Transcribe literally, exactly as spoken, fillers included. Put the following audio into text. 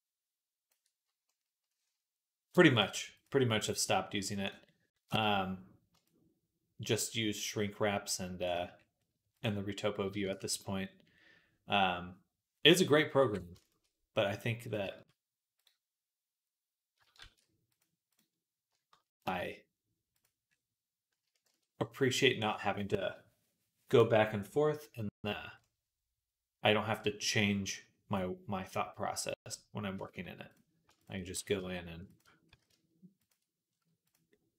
Pretty much, pretty much have stopped using it. Um, just use shrink wraps and uh, and the Retopo view at this point. Um, it's a great program, but I think that I appreciate not having to go back and forth, and uh, I don't have to change my my thought process when I'm working in it. I can just go in and